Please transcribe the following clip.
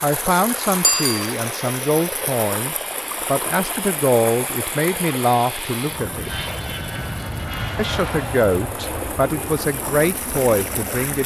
I found some tea and some gold coin, but as to the gold, it made me laugh to look at it. I shot a goat, but it was a great toil to bring the